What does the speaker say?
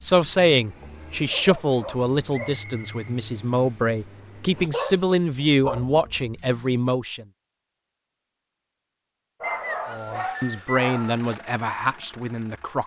So saying, she shuffled to a little distance with Mrs. Mowbray, keeping Sybil in view and watching every motion. Brain than was ever hatched within the crock